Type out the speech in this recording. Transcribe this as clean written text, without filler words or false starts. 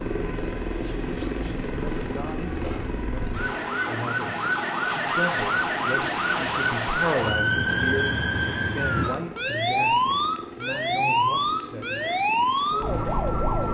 She had gone into the hospital for overdose. She trembled lest she should be paralyzed with fear and stand white and gasping, not knowing what to say. The spoiled doctor went to